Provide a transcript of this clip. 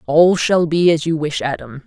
All shall be as you wish, Adam.